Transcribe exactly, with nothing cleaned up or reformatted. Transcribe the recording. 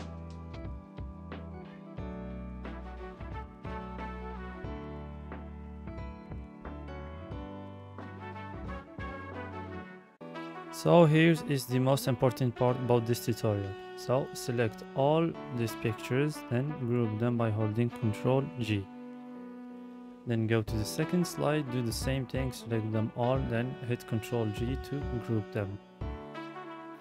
So here is the most important part about this tutorial. So select all these pictures, then group them by holding control G. Then go to the second slide, do the same thing, select them all, then hit control G to group them.